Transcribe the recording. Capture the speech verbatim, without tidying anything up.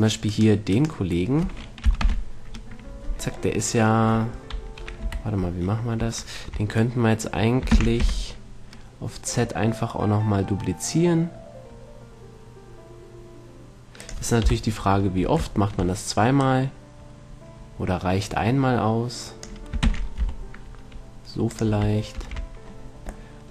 Zum Beispiel hier den Kollegen. Zack, der ist ja... Warte mal, wie machen wir das? Den könnten wir jetzt eigentlich auf Z einfach auch nochmal duplizieren. Das ist natürlich die Frage, wie oft. Macht man das zweimal? Oder reicht einmal aus? So vielleicht.